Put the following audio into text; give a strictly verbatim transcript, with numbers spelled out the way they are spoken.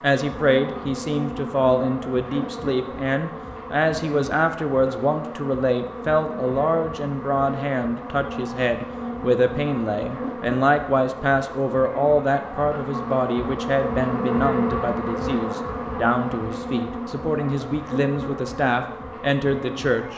As he prayed, he seemed to fall into a deep sleep, and, as he was afterwards wont to relate, felt a large and broad hand touch his head where the pain lay, and likewise pass over all that part of his body which had been benumbed by the disease, down to his feet. Supporting his weak limbs with a staff, entered the church,